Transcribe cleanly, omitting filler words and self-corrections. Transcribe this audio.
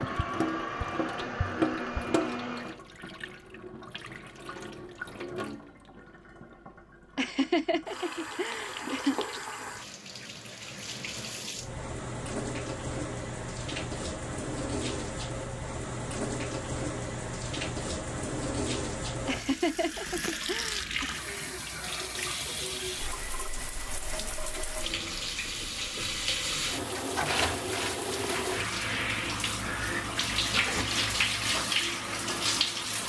(no speech)